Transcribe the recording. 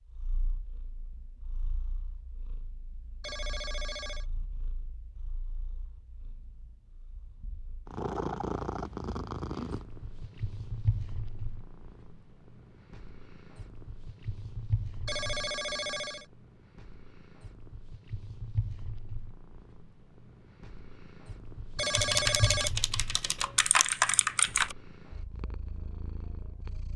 (no speech)